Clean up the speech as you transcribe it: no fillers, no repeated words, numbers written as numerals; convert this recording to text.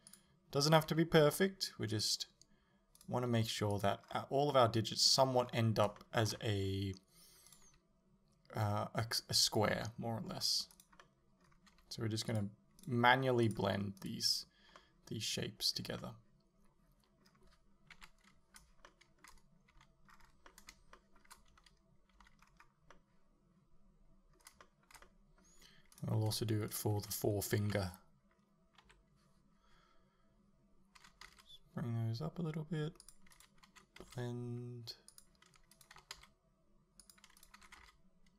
Doesn't have to be perfect. We just want to make sure that all of our digits somewhat end up as a square, more or less. So we're just going to manually blend these shapes together. I'll also do it for the forefinger. Bring those up a little bit. Blend.